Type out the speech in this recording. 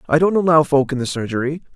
I don't allow folk in the surgery.